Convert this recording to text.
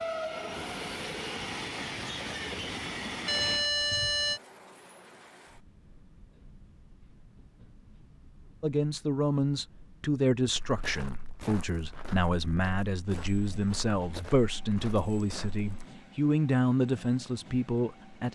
Against the Romans, to their destruction. Soldiers, now as mad as the Jews themselves, burst into the holy city, hewing down the defenseless people at